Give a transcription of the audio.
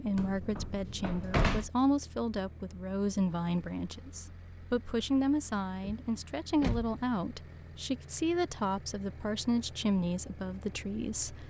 in Margaret's bedchamber was almost filled up with rose and vine branches, but pushing them aside and stretching a little out, she could see the tops of the parsonage chimneys above the trees,